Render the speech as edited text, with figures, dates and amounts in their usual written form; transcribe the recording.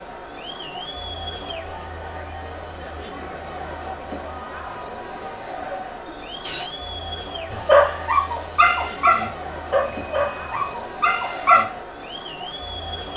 (no speech)